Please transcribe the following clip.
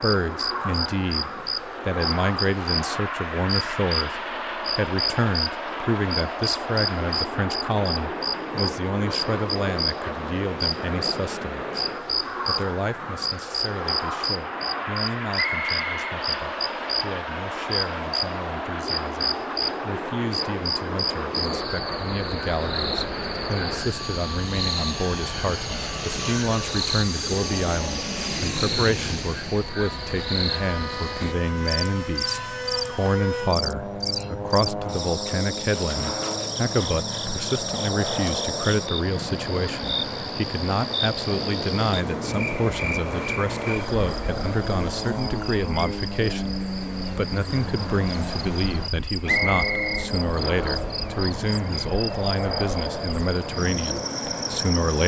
Birds, indeed, that had migrated in search of warmer shores, had returned, proving that this fragment of the French colony was the only shred of land that could yield them any sustenance. But their life must necessarily be short. The only malcontent was Huckaback, who had no share in the general enthusiasm, refused even to enter and inspect any of the galleries, and insisted on remaining on board his tartan. The steam launch returned to Gourbi Island, and preparations were forthwith taken in hand for conveying man and beast, corn and fodder, across to the volcanic headland. Hakkabut persistently refused to credit the real situation. He could not absolutely deny that some portions of the terrestrial globe had undergone a certain degree of modification, but nothing could bring him to believe that he was not, sooner or later, to resume his old line of business in the Mediterranean, sooner or later.